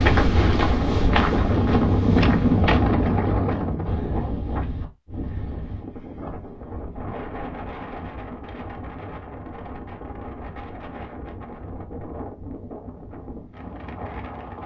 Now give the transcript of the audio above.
(no speech)